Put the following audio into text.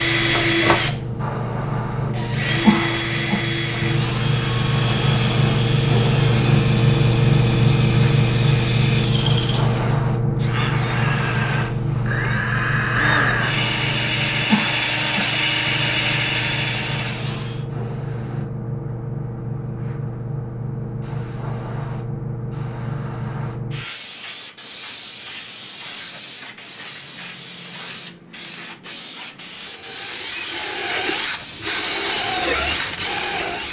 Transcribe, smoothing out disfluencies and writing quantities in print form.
(no speech)